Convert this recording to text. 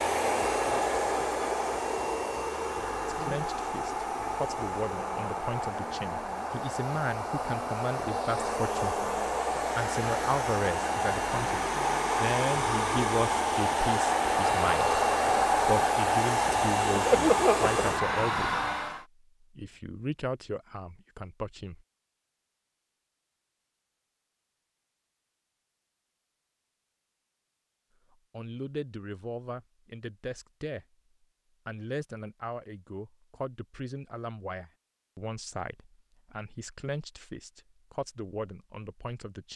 Clenched fist caught the warden on the point of the chin. He is a man who can command a vast fortune, and Senor Alvarez is at the country. Then he gave us a piece of his mind, but he didn't do what right at your elbow. If you reach out your arm, you can touch him. Unloaded the revolver in the desk there, and less than an hour ago caught the prison alarm wire on one side, and his clenched fist caught the warden on the point of the chin.